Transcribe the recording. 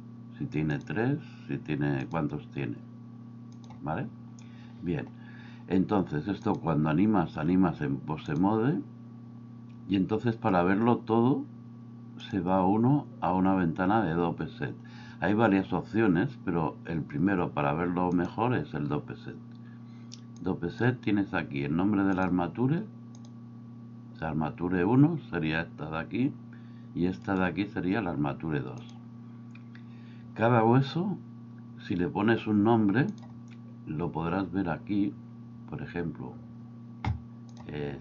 Si tiene 3, si tiene... ¿cuántos tiene? ¿Vale? Bien. Entonces, esto cuando animas en pose mode. Y entonces para verlo todo, se va uno a una ventana de DOPSet. Hay varias opciones, pero el primero para verlo mejor es el DOPSet. DOPSet tienes aquí el nombre de la armature. La armature 1 sería esta de aquí. Y esta de aquí sería la armature 2. Cada hueso, si le pones un nombre, lo podrás ver aquí. Por ejemplo,